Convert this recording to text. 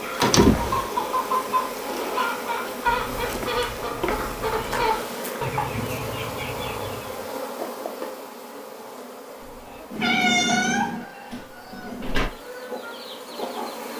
(no speech)